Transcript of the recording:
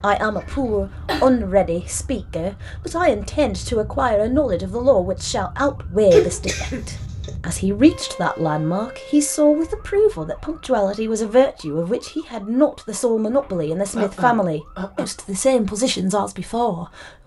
I am a poor, unready speaker, but I intend to acquire a knowledge of the law which shall outweigh this defect. As he reached that landmark, he saw with approval that punctuality was a virtue of which he had not the sole monopoly in the Smith family. Just the same positions as before.